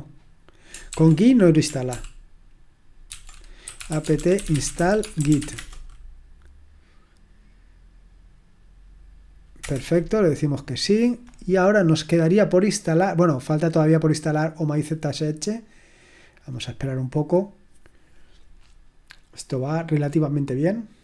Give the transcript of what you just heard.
Con git no lo instala. apt install git. Perfecto, le decimos que sí. Y ahora nos quedaría por instalar, bueno, falta todavía por instalar OMyZSH. Vamos a esperar un poco. Esto va relativamente bien.